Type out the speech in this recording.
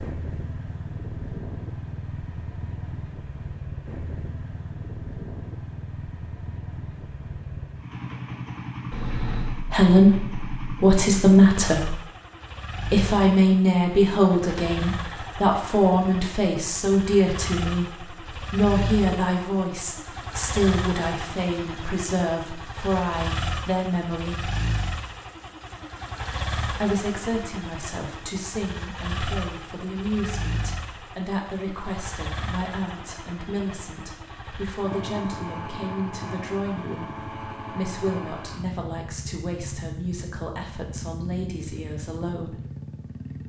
Helen, what is the matter? If I may ne'er behold again that form and face so dear to me, nor hear thy voice, still would I fain preserve for aye their memory. I was exerting myself to sing and play for the amusement and at the request of my aunt and Millicent before the gentlemen came into the drawing room. Miss Wilmot never likes to waste her musical efforts on ladies' ears alone.